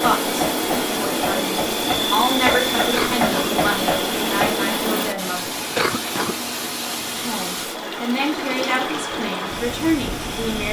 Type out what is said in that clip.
But I'll never touch a penny of money that I might for Venmo. Home. The men carried out this plan, returning to the